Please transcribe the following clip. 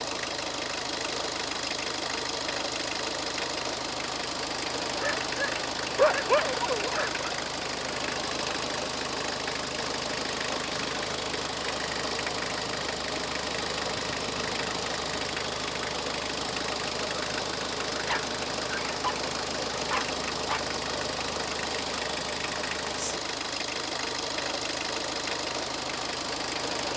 (no speech)